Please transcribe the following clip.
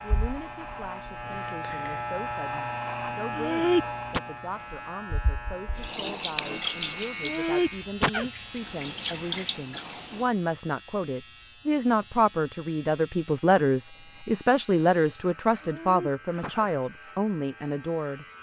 The illuminative flash of sensation was so sudden, so great, that the Dr. Onlooker closed his cold eyes and yielded without even the least pretense of resistance. One must not quote it. It is not proper to read other people's letters, especially letters to a trusted father from a child only and adored.